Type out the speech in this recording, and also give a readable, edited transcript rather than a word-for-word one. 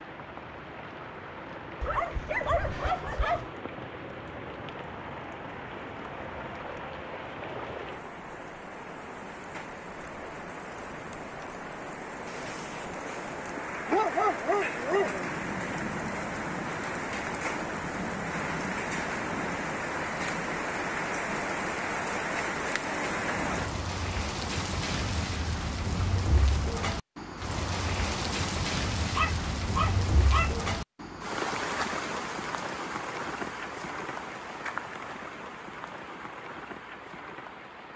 (no speech)